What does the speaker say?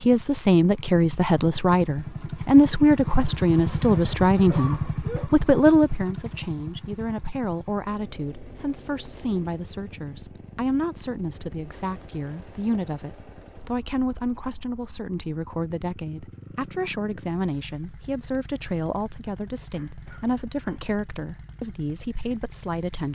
He is the same that carries the headless rider, and this weird equestrian is still bestriding him, with but little appearance of change, either in apparel or attitude, since first seen by the searchers. I am not certain as to the exact year, the unit of it, though I can with unquestionable certainty record the decade. After a short examination, he observed a trail altogether distinct and of a different character. Of these he paid but slight attention.